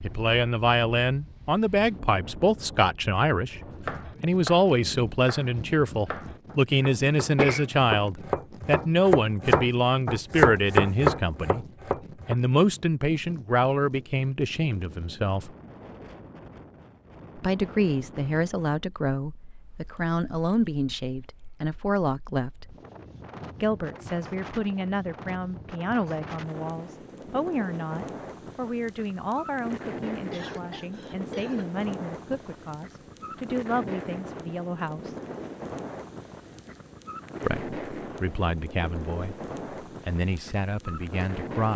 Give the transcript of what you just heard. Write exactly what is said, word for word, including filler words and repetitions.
He played on the violin, on the bagpipes, both Scotch and Irish, and he was always so pleasant and cheerful, looking as innocent as a child, that no one could be long dispirited in his company, and the most impatient growler became ashamed of himself. By degrees the hair is allowed to grow, the crown alone being shaved, and a forelock left. Gilbert says we are putting another brown piano leg on the walls, but we are not, for we are doing all of our own cooking and dishwashing and saving the money that a cook would cost to do lovely things for the yellow house. Right, replied the cabin boy, and then he sat up and began to cry.